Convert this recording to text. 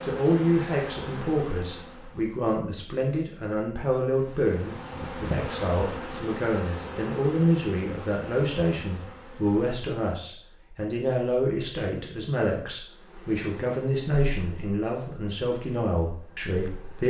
To all you hags and paupers we grant the splendid and unparalleled boon of exile to Magones. Then all the misery of that low station will rest on us, and in our low estate as Meleks we shall govern this nation in love and self denial.